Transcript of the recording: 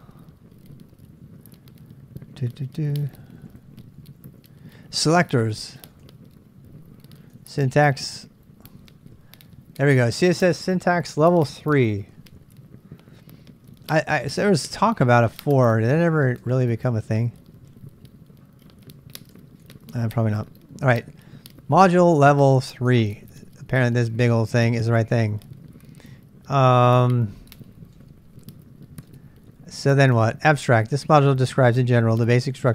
Selectors. Syntax. There we go. CSS syntax level 3. So there was talk about a 4. Did that ever really become a thing? Probably not. All right. Module level 3. Apparently this big old thing is the right thing. So then what? Abstract. This module describes in general the basic structure